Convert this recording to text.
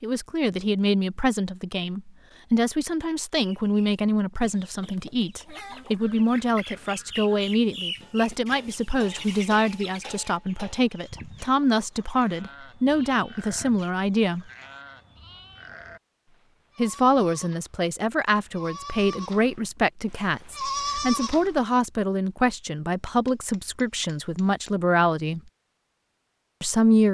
It was clear that he had made me a present of the game, and as we sometimes think when we make anyone a present of something to eat, it would be more delicate for us to go away immediately, lest it might be supposed we desired to be asked to stop and partake of it. Tom thus departed, no doubt with a similar idea. His followers in this place ever afterwards paid a great respect to cats, and supported the hospital in question by public subscriptions with much liberality. For some years,